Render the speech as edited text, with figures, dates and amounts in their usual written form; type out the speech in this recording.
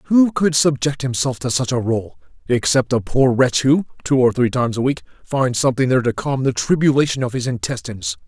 Who could subject himself to such a role, except a poor wretch who, 2 or 3 times a week, finds something there to calm the tribulation of his intestines?